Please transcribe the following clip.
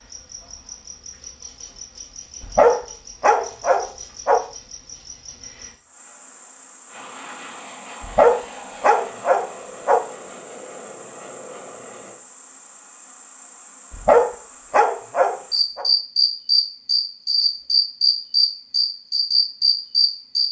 (no speech)